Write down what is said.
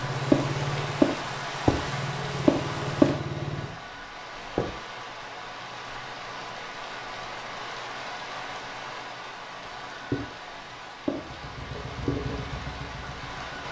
(no speech)